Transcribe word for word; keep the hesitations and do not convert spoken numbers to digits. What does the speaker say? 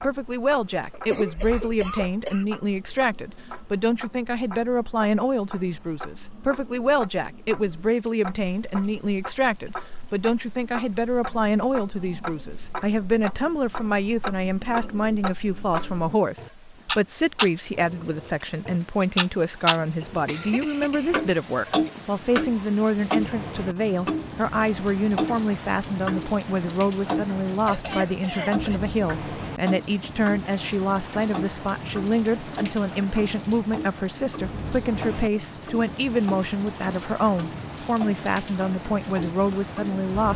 Perfectly well, Jack. It was bravely obtained and neatly extracted. But don't you think I had better apply an oil to these bruises? Perfectly well, Jack. It was bravely obtained and neatly extracted. But don't you think I had better apply an oil to these bruises? I have been a tumbler from my youth, and I am past minding a few falls from a horse. But Sitgreaves, he added with affection, and pointing to a scar on his body, do you remember this bit of work? While facing the northern entrance to the vale, her eyes were uniformly fastened on the point where the road was suddenly lost by the intervention of a hill, and at each turn, as she lost sight of the spot, she lingered until an impatient movement of her sister quickened her pace to an even motion with that of her own, firmly fastened on the point where the road was suddenly lost